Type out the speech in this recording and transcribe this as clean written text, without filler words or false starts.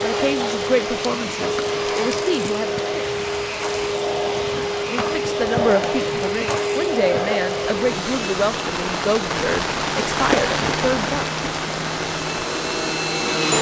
on occasions of great performances, it was he who had the play. We fixed the number of feet to the ring. One day a man, a great brutal Welshman named Goggenburg, expired at the third buck.